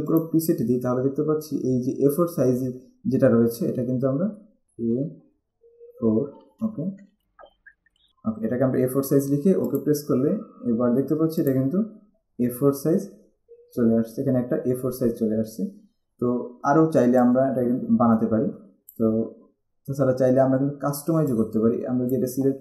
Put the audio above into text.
Crop preset দিই তাহলে দেখতে পাচ্ছি এই যে A4 সাইজ যেটা রয়েছে এটা কিন্তু আমরা A4 ওকে এটাকে আমরা A4 সাইজ লিখে ওকে প্রেস করলে এবার দেখতে পাচ্ছি এটা কিন্তু A4 সাইজ চলে আসছে, এখানে একটা A4 সাইজ চলে আসছে। তো আরও চাইলে আমরা এটা বানাতে পারি, তো তাছাড়া চাইলে আমরা কিন্তু কাস্টমাইজও করতে পারি। আমরা যদি এটা সিলেক্ট